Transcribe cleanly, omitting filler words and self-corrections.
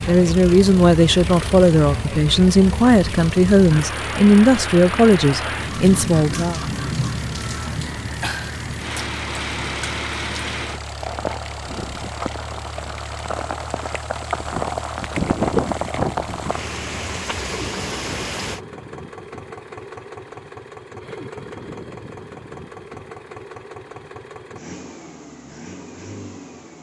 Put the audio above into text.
There is no reason why they should not follow their occupations in quiet country homes, in industrial colleges, in small towns.